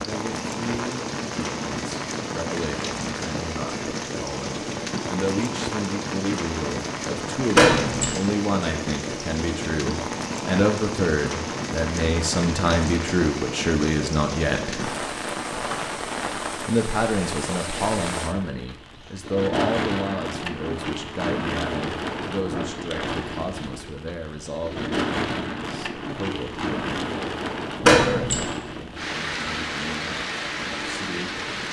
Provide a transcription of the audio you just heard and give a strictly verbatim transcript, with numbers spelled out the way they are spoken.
And the leech indeed believable. Of two of them, only one, I think, can be true. And of the third, that may sometime be true, but surely is not yet. And the patterns was an appalling harmony, as though all the laws from those which guide the atom to those which direct the cosmos were there, resolved in total purity.